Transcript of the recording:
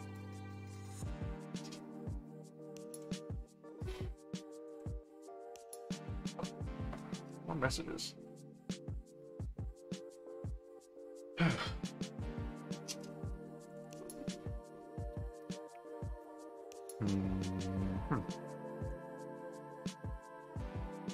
More messages.